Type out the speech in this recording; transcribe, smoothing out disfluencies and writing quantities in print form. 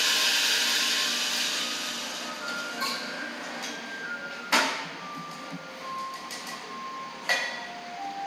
(no speech)